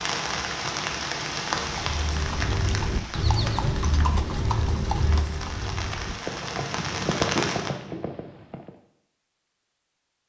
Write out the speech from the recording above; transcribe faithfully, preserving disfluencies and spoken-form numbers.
(no speech)